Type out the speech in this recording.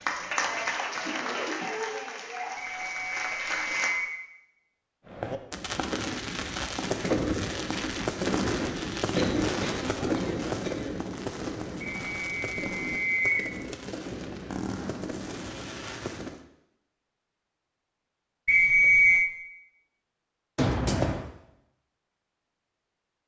(no speech)